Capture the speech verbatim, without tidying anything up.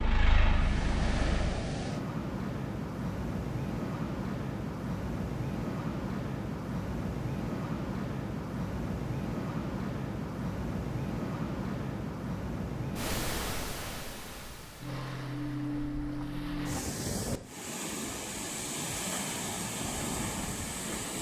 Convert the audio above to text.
(no speech)